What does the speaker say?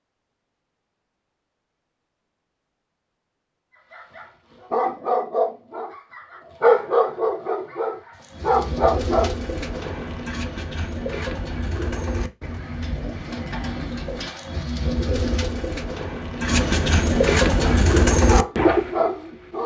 (no speech)